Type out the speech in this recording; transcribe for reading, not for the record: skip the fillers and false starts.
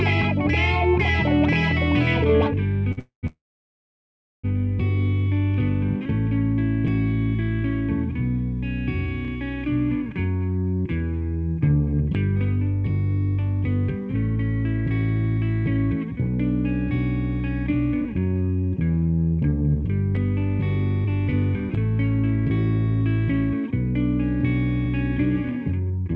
(no speech)